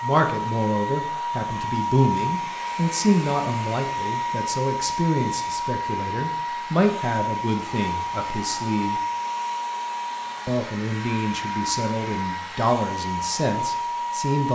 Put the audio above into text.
market, moreover, happened to be booming, and it seemed not unlikely that so experienced a speculator might have a good thing up his sleeve. If an Undine should be settled in dollars and cents, seemed